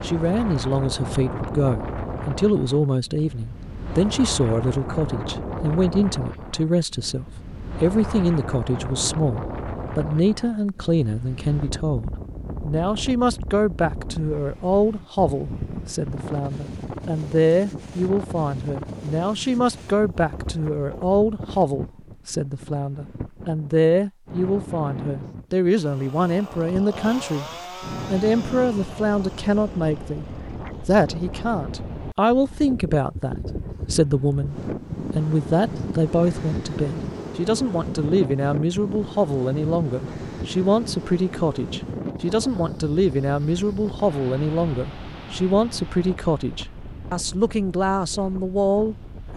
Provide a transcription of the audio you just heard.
She ran as long as her feet would go, until it was almost evening. Then she saw a little cottage, and went into it to rest herself. Everything in the cottage was small, but neater and cleaner than can be told. "Now she must go back to her old hovel," said the flounder, "and there you will find her. Now she must go back to her old hovel," said the flounder, "and there you will find her. There is only one emperor in the country, and emperor the flounder cannot make thee. That he can't." "I will think about that," said the woman, and with that they both went to bed. "She doesn't want to live in our miserable hovel any longer. She wants a pretty cottage. She doesn't want to live in our miserable hovel any longer. She wants a pretty cottage. Us looking glass on the wall,